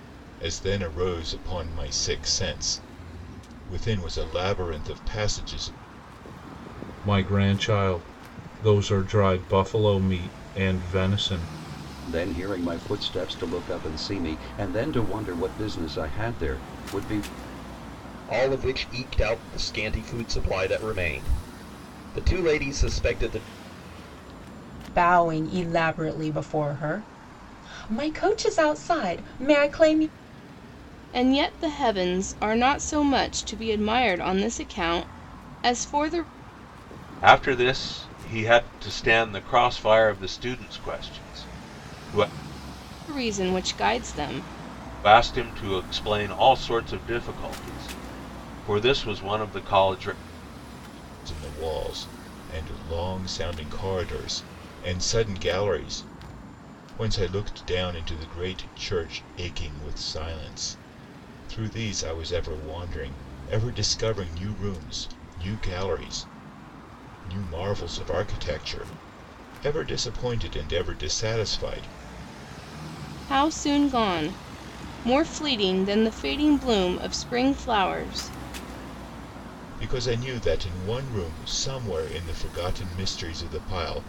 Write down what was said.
As then arose upon my sick sense, within was a labyrinth of passages. My grandchild, those are dried buffalo meat and venison. Then hearing my footsteps to look up and see me, and then to wonder what business I had there, would be... All of which eked out the scanty food supply that remained. The two ladies suspected that... Bowing elaborately before her. My coach is outside. May I claim you? And yet the heavens are not so much to be admired on this account as for the... After this, he had to stand the crossfire of the students' questions. The reason which guides them. Asked him to explain all sorts of difficulties, for this was one of the college in the walls, and long-sounding corridors, and sudden galleries, whence I looked down into the great church aching with silence. Through these I was ever wandering, ever discovering new rooms, new galleries, new marvels of architecture, ever disappointed and ever dissatisfied. How soon gone, more fleeting than the fading bloom of spring flowers. Because I knew that in one room, somewhere in the forgotten mysteries of the pile,